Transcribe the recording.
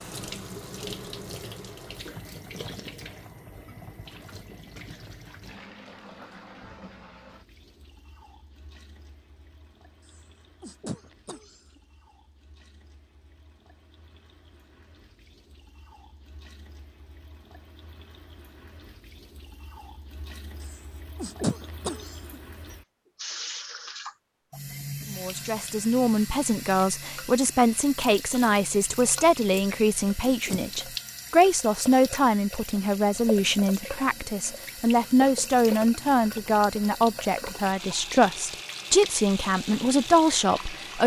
Dressed as Norman peasant girls were dispensing cakes and ices to a steadily increasing patronage. Grace lost no time in putting her resolution into practice and left no stone unturned regarding the object of her distrust. Gypsy Encampment was a doll shop